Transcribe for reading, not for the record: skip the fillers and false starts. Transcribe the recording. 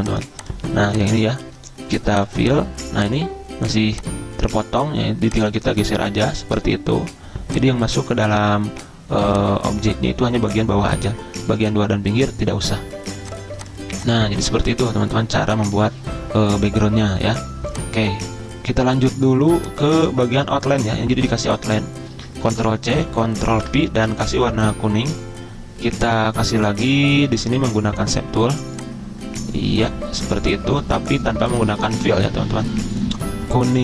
teman-teman. Nah yang ini ya, kita fill. Nah ini masih terpotong ya, tinggal kita geser aja seperti itu. Jadi yang masuk ke dalam objeknya itu hanya bagian bawah aja, bagian luar dan pinggir tidak usah. Nah jadi seperti itu teman-teman cara membuat backgroundnya ya. Oke, kita lanjut dulu ke bagian outline ya. Yang jadi dikasih outline, Ctrl C, Ctrl P dan kasih warna kuning. Kita kasih lagi di sini menggunakan shape tool. Iya seperti itu, tapi tanpa menggunakan fill ya teman-teman. Kuning